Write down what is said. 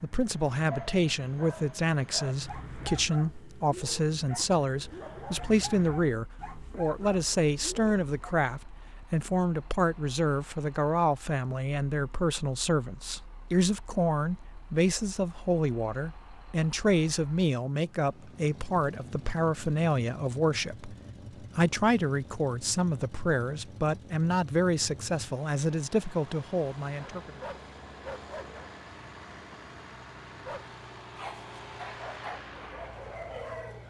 The principal habitation, with its annexes, kitchen, offices, and cellars, was placed in the rear, or let us say stern of the craft, and formed a part reserved for the Garral family and their personal servants. Ears of corn, vases of holy water, and trays of meal make up a part of the paraphernalia of worship. I try to record some of the prayers, but am not very successful as it is difficult to hold my interpreter.